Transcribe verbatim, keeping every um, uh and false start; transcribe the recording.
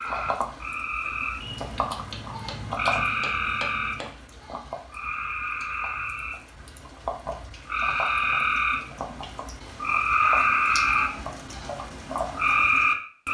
(no speech)